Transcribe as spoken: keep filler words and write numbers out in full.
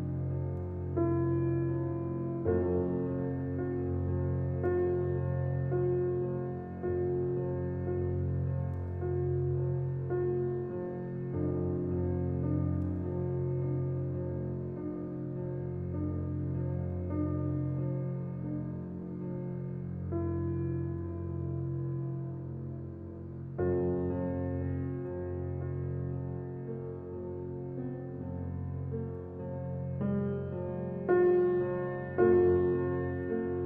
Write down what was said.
(no speech)